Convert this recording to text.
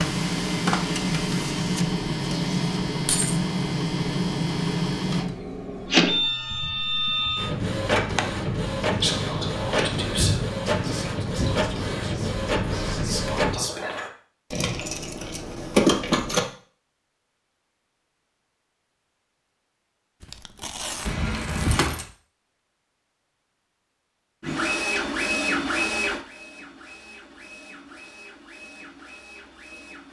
(no speech)